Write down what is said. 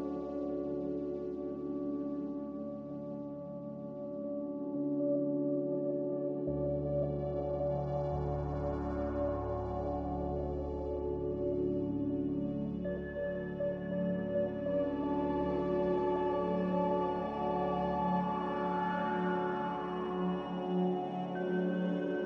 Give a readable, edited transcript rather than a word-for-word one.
(no speech)